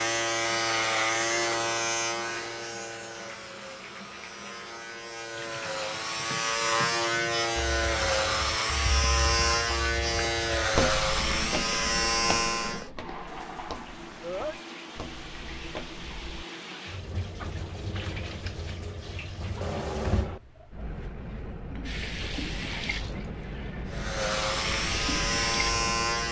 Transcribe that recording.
(no speech)